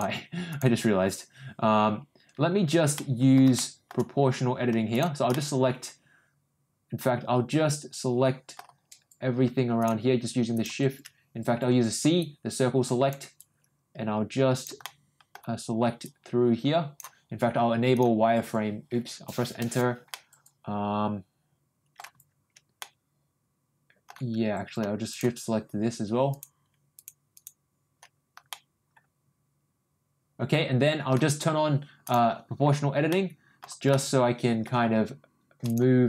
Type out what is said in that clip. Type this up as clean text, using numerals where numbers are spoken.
I just realized. Let me just use proportional editing here. So I'll just select, in fact, I'll just select everything around here just using the shift. In fact, I'll use a C, the circle select, and I'll just select through here. In fact, I'll enable wireframe. Oops, I'll press enter. Yeah, actually, I'll just shift select this as well. Okay, and then I'll just turn on proportional editing just so I can kind of move